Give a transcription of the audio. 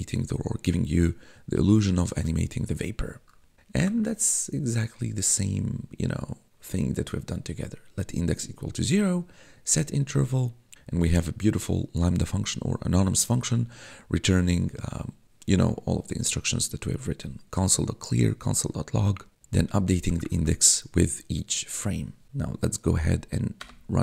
or giving you the illusion of animating the vapor. And that's exactly the same, thing that we've done together. Let index equal to 0, set interval, and we have a beautiful lambda function or anonymous function returning, all of the instructions that we have written. Console.clear, console.log, then updating the index with each frame. Now let's go ahead and run